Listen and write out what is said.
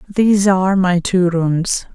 These are my 2 rooms.